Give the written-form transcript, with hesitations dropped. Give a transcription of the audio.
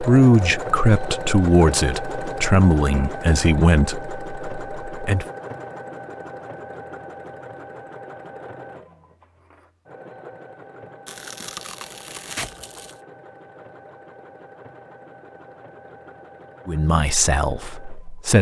Scrooge crept towards it, trembling as he went, and in myself.